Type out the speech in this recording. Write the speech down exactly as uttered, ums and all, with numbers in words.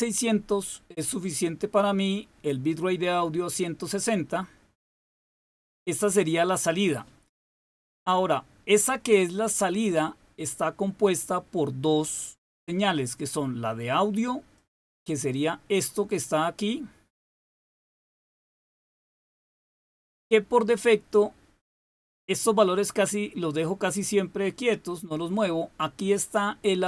seiscientos es suficiente para mí, el bitrate de audio ciento sesenta. Esta sería la salida. Ahora, esa que es la salida está compuesta por dos señales, que son la de audio, que sería esto que está aquí, que por defecto estos valores casi los dejo casi siempre quietos, no los muevo. Aquí está el